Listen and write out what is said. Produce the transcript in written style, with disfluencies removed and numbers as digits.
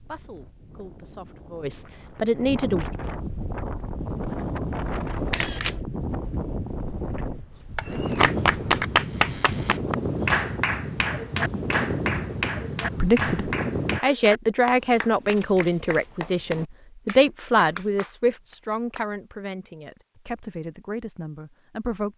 Bustle, called the soft voice, but it needed a predicted. As yet, the drag has not been called into requisition. The deep flood, with a swift, strong current preventing it, captivated the greatest number and provoked